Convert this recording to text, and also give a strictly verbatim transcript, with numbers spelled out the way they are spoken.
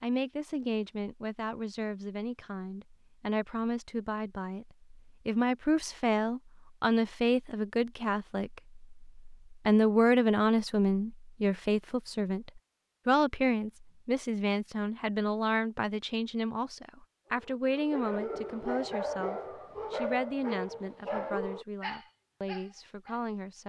I make this engagement without reserves of any kind, and I promise to abide by it. If my proofs fail, on the faith of a good Catholic, and the word of an honest woman, your faithful servant." To all appearance, Missus Vanstone had been alarmed by the change in him also. After waiting a moment to compose herself, she read the announcement of her brother's relapse. Ladies for calling her so.